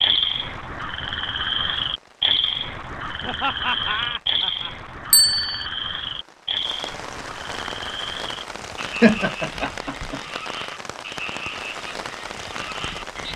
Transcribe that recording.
(no speech)